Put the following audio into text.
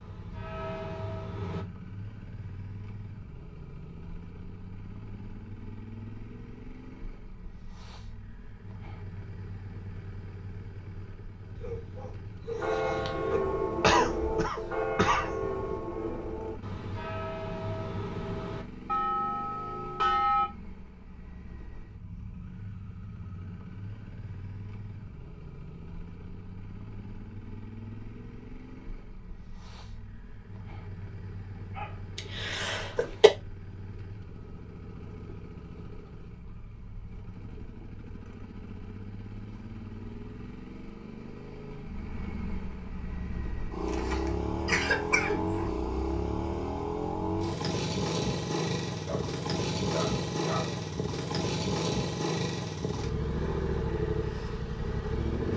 (no speech)